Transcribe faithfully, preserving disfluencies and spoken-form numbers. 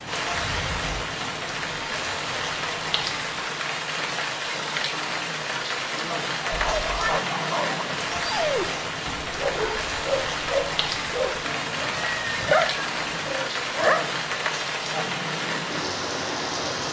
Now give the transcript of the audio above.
(no speech)